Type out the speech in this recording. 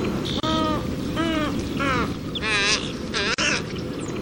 (no speech)